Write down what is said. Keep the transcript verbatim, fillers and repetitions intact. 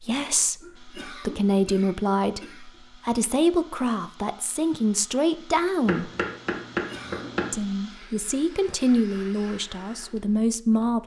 Yes, the Canadian replied. A disabled craft that's sinking straight down. The sea continually launched us with the most marvelous